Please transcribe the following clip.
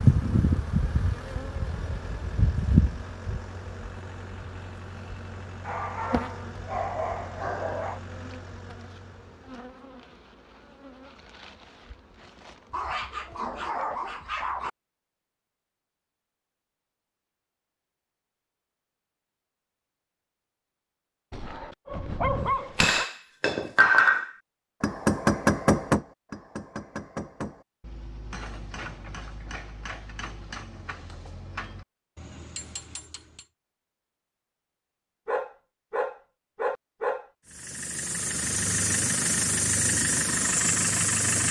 (no speech)